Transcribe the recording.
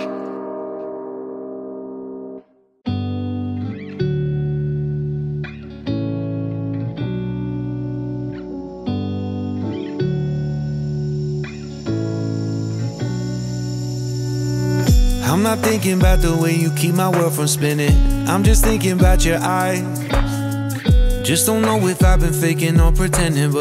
I'm not thinking about the way you keep my world from spinning. I'm just thinking about your eyes. Just don't know if I've been faking or pretending, but